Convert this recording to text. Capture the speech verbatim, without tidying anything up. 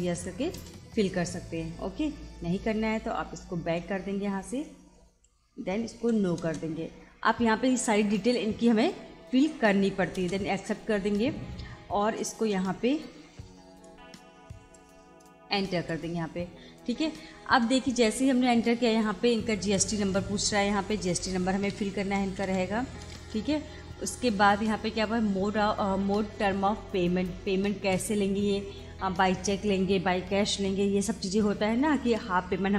Yes करके fill कर सकते हैं। ओके, नहीं करना है तो आप इसको बैक कर देंगे यहाँ से, देन इसको नो कर देंगे। आप यहाँ पे सारी डिटेल इनकी हमें फिल करनी पड़ती है, देन एक्सेप्ट कर देंगे और इसको यहाँ पे एंटर कर देंगे यहाँ पे। ठीक है, अब देखिए जैसे ही हमने एंटर किया यहाँ पे इनका जीएसटी नंबर पूछ रहा है, यहाँ पे जीएसटी नंबर हमें फिल करना है, इनका रहेगा। ठीक है, उसके बाद यहाँ पे क्या हुआ, mode mode term of payment, payment कैसे लेंगे, ये बाई चेक लेंगे, बाई कैश लेंगे, ये सब चीज़ें होता है ना कि हाफ पेमेंट